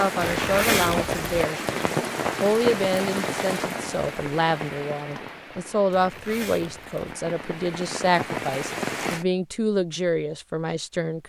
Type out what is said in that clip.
on a short allowance of bear food, wholly abandoned scented soap, and lavender water, and sold off 3 waistcoats at a prodigious sacrifice of being too luxurious for my stern